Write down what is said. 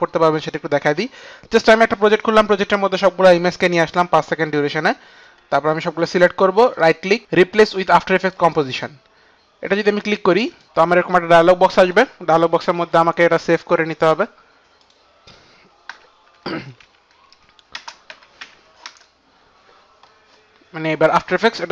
করতে পারবেন সেটা একটু দেখাই দিই। জাস্ট আমি একটা প্রজেক্ট খুললাম, প্রজেক্টের মধ্যে সবগুলো ইমেজকে নিয়ে আসলাম 5 সেকেন্ড ডিউরেশনে। তারপর আমি সবগুলো সিলেক্ট করব, right click, replace with after effects composition. এটা যদি আমি ক্লিক করি তো আমার এরকম একটা ডায়লগ বক্স আসবে। ডায়লগ বক্সের মধ্যে আমাকে এটা সেভ করে নিতে হবে। মানে এবার আফটার ইফেক্টস